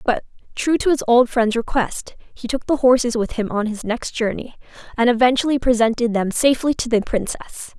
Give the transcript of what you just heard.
But, true to his old friend's request, he took the horses with him on his next journey, and eventually presented them safely to the princess.